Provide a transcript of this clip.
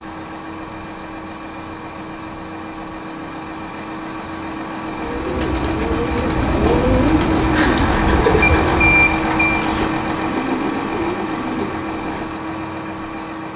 (no speech)